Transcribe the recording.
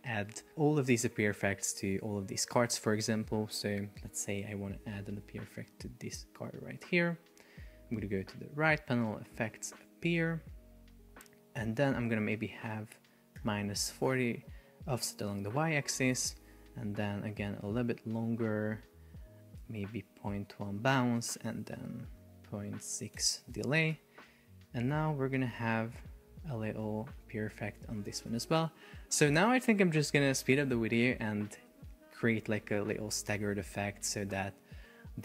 add all of these appear effects to all of these cards, for example. So let's say I want to add an appear effect to this card right here. I'm going to go to the right panel, effects, appear, and then I'm going to maybe have -40 offset along the y-axis, and then again a little bit longer, maybe 0.1 bounce, and then 0.6 delay. And now we're going to have a little appear effect on this one as well. So now I think I'm just gonna speed up the video and create like a little staggered effect so that